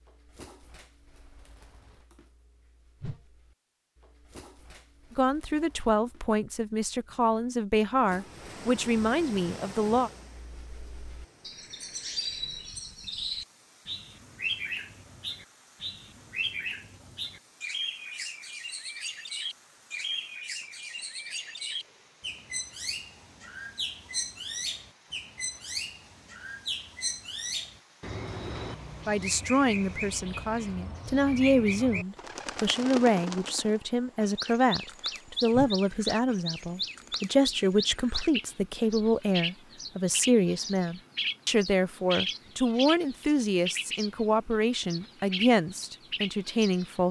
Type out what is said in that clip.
Gone through the 12 points of Mr. Collins of Behar, which remind me of the law. By destroying the person causing it, Thénardier resumed, pushing the rag which served him as a cravat to the level of his Adam's apple, a gesture which completes the capable air of a serious man. Therefore, to warn enthusiasts in cooperation against entertaining false